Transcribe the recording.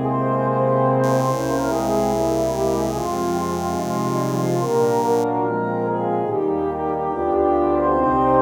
(no speech)